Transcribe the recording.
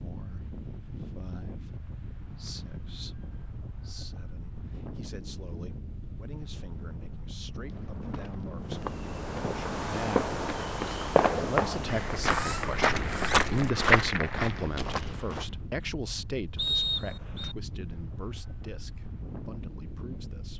4, 5, 6, 7, he said slowly, wetting his finger and making straight up and down marks. Now, let us attack the second question, the indispensable complement of the first. The actual state of this cracked, twisted, and burst disc abundantly proves this.